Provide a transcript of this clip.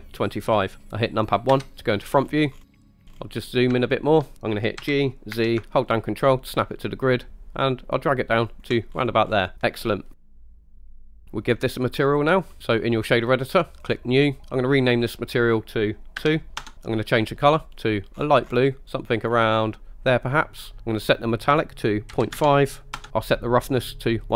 25. I hit numpad 1 to go into front view. I'll just zoom in a bit more. I'm going to hit G, Z, hold down Control to snap it to the grid, and I'll drag it down to round about there. Excellent. We'll give this a material now. So in your shader editor, click New. I'm going to rename this material to 2. I'm going to change the colour to a light blue, something around there perhaps. I'm going to set the metallic to 0.5. I'll set the roughness to